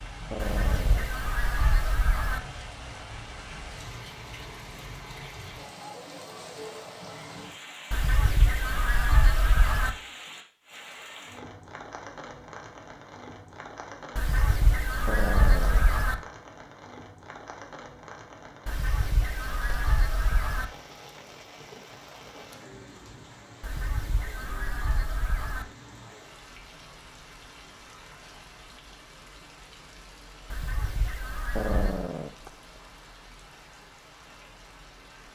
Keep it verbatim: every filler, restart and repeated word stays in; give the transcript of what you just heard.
Uh...